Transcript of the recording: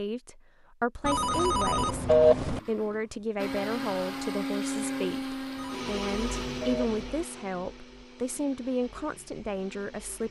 or placed endways in order to give a better hold to the horse's feet, and even with this help, they seemed to be in constant danger of slipping